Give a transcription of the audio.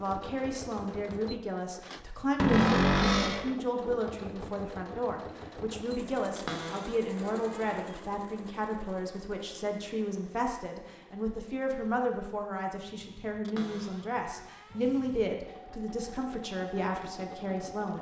while Carrie Sloane dared Ruby Gillis to climb into a huge old willow tree before the front door, which Ruby Gillis, albeit in mortal dread of the fat green caterpillars with which said tree was infested, and with the fear of her mother before her eyes if she should tear her new muslin dress, nimbly did, to the discomfiture of the aforesaid Carrie Sloane.